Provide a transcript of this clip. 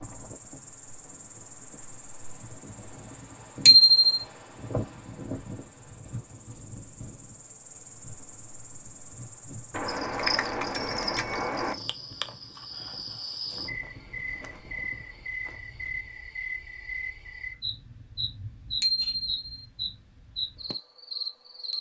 (no speech)